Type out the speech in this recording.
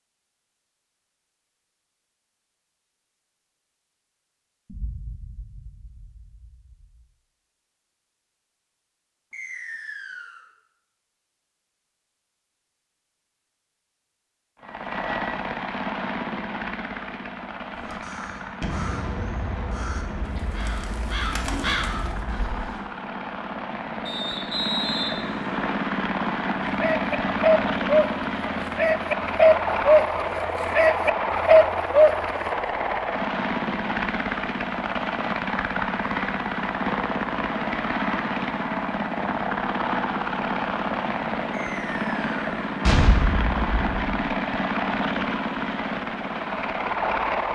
(no speech)